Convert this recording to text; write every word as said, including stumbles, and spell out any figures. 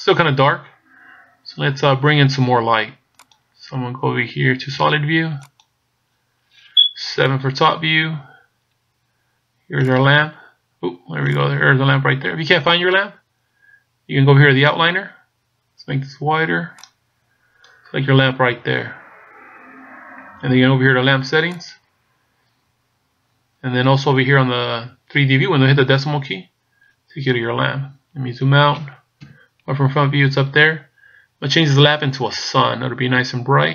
still kind of dark. So let's uh, bring in some more light. So I'm going to go over here to solid view. seven for top view. Here's our lamp. Oh, there we go. There's the lamp right there. If you can't find your lamp, you can go over here to the outliner. Let's make this wider. It's like your lamp right there. And then you go over here to lamp settings. And then also over here on the three D view, when they hit the decimal key, take you to your lamp. Let me zoom out. Or from front view, it's up there. I'll change the lamp into a sun. It'll be nice and bright.